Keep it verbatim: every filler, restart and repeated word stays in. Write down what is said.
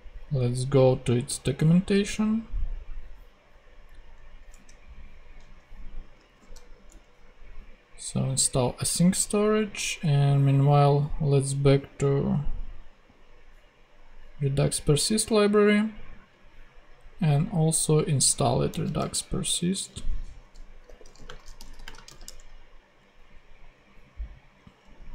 Let's go to its documentation. So install async storage, and meanwhile let's back to Redux persist library and also install it Redux persist.